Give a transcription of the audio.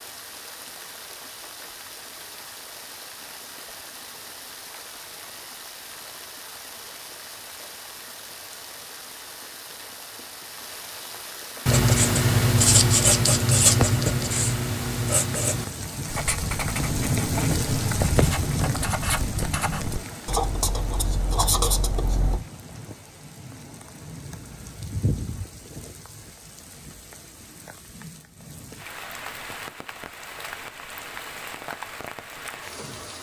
(no speech)